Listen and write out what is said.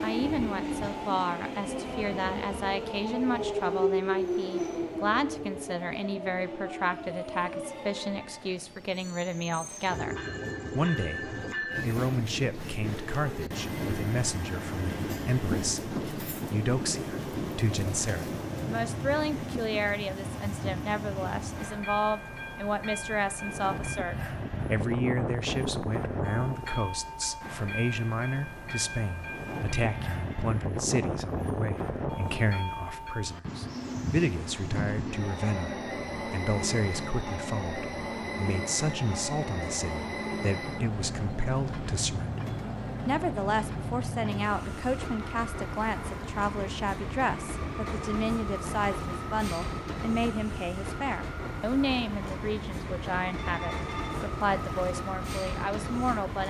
I even went so far as to fear that, as I occasioned much trouble, they might be glad to consider any very protracted attack a sufficient excuse for getting rid of me altogether. One day, a Roman ship came to Carthage with a messenger from the Empress Eudoxia to Genseric. The most thrilling peculiarity of this incident, nevertheless, is involved in what Mr. S. himself asserts. Every year their ships went around the coasts from Asia Minor to Spain, attacking and plundering cities on their way and carrying off prisoners. Vitiges retired to Ravenna, and Belisarius quickly followed, and made such an assault on the city that it was compelled to surrender. Nevertheless, before setting out, the coachman cast a glance at the traveler's shabby dress, at the diminutive size of his bundle, and made him pay his fare. "No name in the regions which I inhabit," replied the voice mournfully. "I was mortal, but